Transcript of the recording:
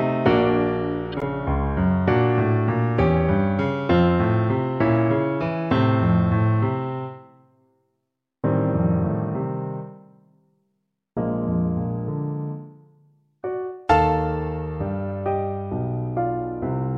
(no speech)